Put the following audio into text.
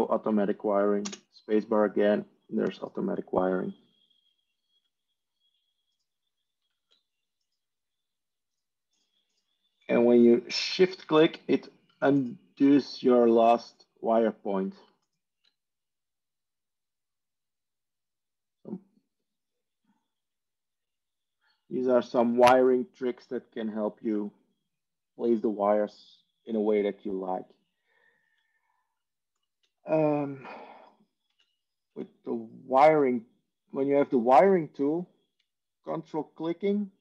automatic wiring. Spacebar again, there's automatic wiring. And when you shift click, it undoes your last wire point. These are some wiring tricks that can help you place the wires in a way that you like. With the wiring, when you have the wiring tool, control clicking